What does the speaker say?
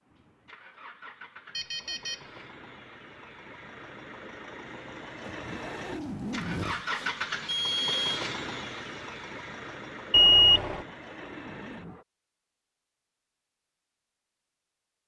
(no speech)